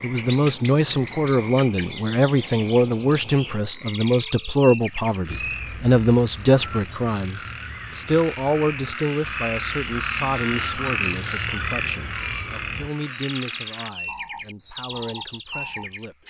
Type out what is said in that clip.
It was the most noisome quarter of London, where everything wore the worst impress of the most deplorable poverty and of the most desperate crime. Still, all were distinguished by a certain sodden swarthiness of complexion, a filmy dimness of eye, and pallor and compression of lip.